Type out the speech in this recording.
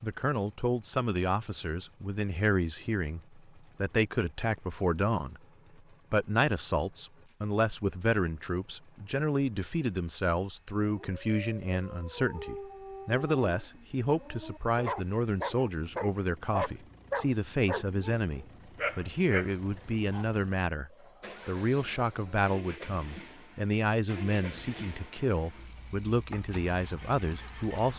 The colonel told some of the officers within Harry's hearing that they could attack before dawn, but night assaults, unless with veteran troops, generally defeated themselves through confusion and uncertainty. Nevertheless, he hoped to surprise the northern soldiers over their coffee, see the face of his enemy. But here it would be another matter. The real shock of battle would come, and the eyes of men seeking to kill would look into the eyes of others who also